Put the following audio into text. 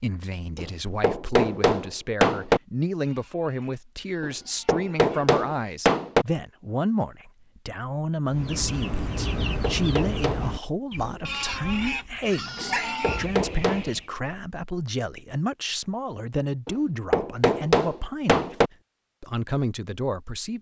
In vain did his wife plead with him to spare her, kneeling before him with tears streaming from her eyes. Then one morning, down among the seaweeds, she laid a whole lot of tiny eggs, transparent as crab-apple jelly and much smaller than a dewdrop on the end of a pine leaf. On coming to the door, perceived